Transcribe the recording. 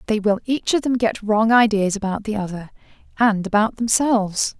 they will each of them get wrong ideas about the other and about themselves.